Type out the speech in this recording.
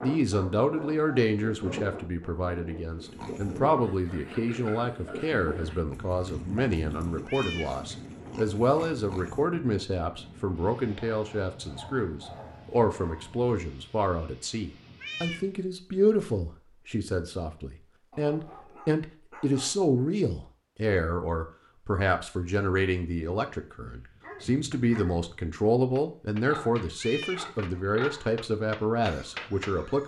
These undoubtedly are dangers which have to be provided against, and probably the occasional lack of care has been the cause of many an unreported loss, as well as of recorded mishaps from broken tail shafts and screws, or from explosions far out at sea. "I think it is beautiful," she said softly, and it is so real. Air, or perhaps for generating the electric current, seems to be the most controllable and therefore the safest of the various types of apparatus which are applicable